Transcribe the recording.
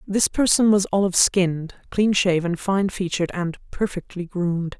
This person was olive-skinned, clean-shaven, fine-featured, and perfectly groomed.